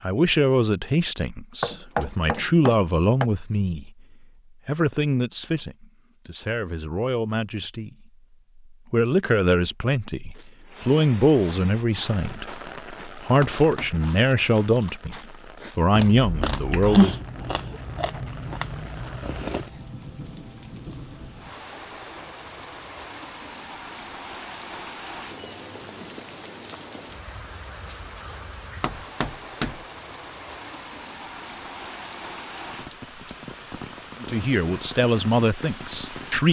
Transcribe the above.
I wish I was at Hastings, with my true love along with me, everything that's fitting to serve his royal majesty, where liquor there is plenty, flowing bowls on every side. Hard fortune ne'er shall daunt me, for I'm young and the world is... to hear what Stella's mother thinks.